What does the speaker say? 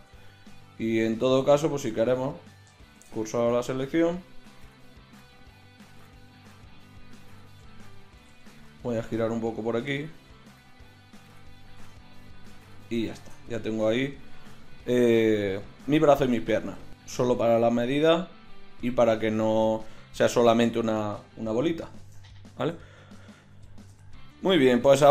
Y en todo caso, pues si queremos cursor a la selección, voy a girar un poco por aquí y ya está. Ya tengo ahí mi brazo y mis piernas, solo para la medida y para que no sea solamente una bolita, ¿vale? Muy bien, pues